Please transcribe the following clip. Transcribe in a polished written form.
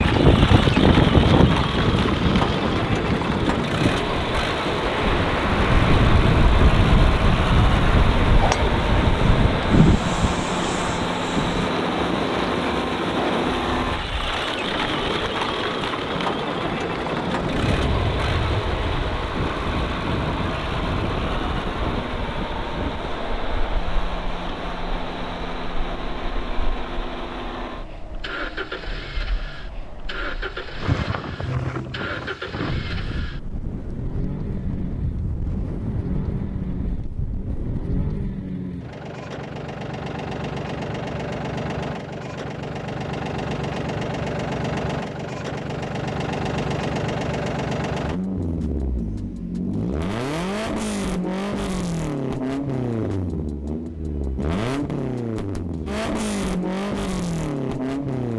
(no speech)